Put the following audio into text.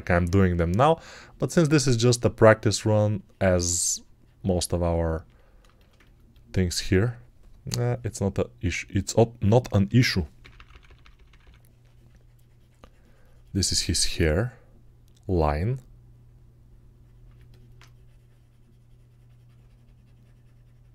I'm doing them now, but since this is just a practice run, as most of our things here, it's not an issue. It's not an issue. This is his hair line.